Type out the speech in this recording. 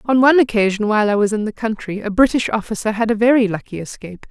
On one occasion while I was in the country, a British officer had a very lucky escape.